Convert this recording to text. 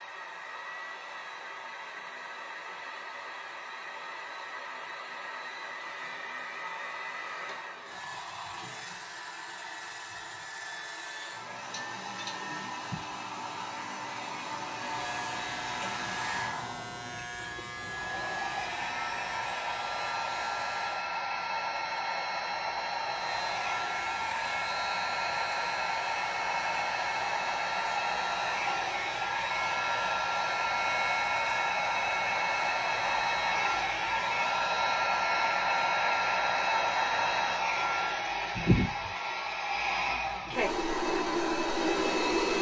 Okay.